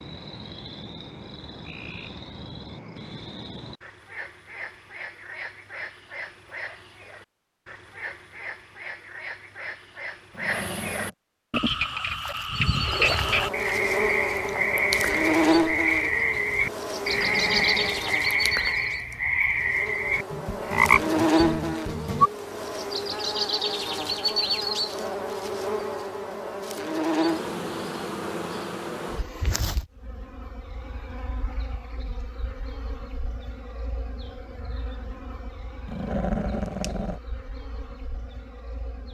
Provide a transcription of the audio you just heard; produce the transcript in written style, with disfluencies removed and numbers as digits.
(no speech)